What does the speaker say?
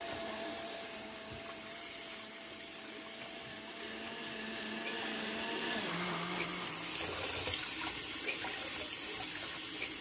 (no speech)